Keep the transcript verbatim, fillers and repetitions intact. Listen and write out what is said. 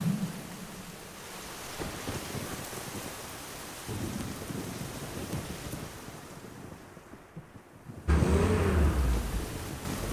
(no speech)